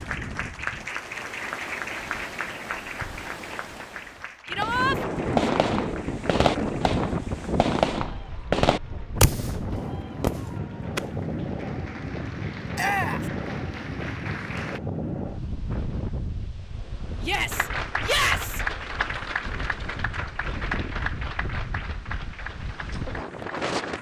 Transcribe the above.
Get off! Yes! Yes!